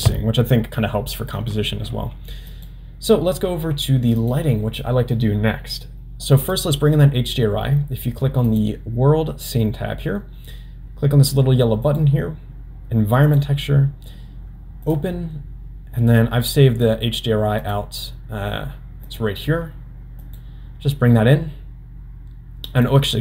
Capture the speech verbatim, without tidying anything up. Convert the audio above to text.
which I think kind of helps for composition as well. So let's go over to the lighting, which I like to do next. So first, let's bring in that H D R I. If you click on the World Scene tab here, click on this little yellow button here, Environment Texture, Open, and then I've saved the H D R I out. Uh, it's right here. Just bring that in. And actually,